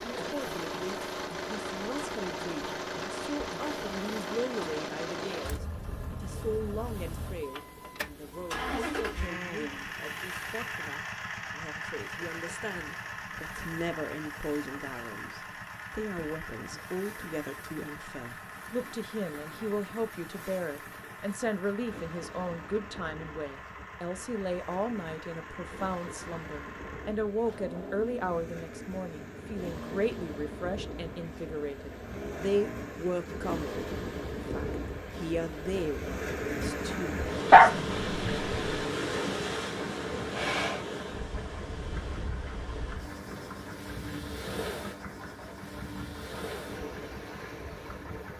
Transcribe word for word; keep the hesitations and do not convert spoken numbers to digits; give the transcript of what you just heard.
Unfortunately, this was complete. So often he was blown away by the gales. It is so long and frail, and the road is such a width of respect for that. I have faith, you understand? But never any poisoned arrows. They are weapons altogether too unfair. Look to him, and he will help you to bear it, and send relief in his own good time and way. Elsie lay all night in a profound slumber, and awoke at an early hour the next morning, feeling greatly refreshed and invigorated. They were coming. In fact, here they were. It's too